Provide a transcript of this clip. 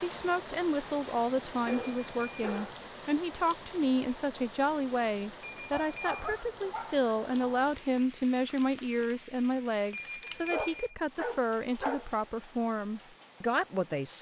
He smoked and whistled all the time he was working, and he talked to me in such a jolly way that I sat perfectly still and allowed him to measure my ears and my legs so that he could cut the fur into the proper form. "Got what they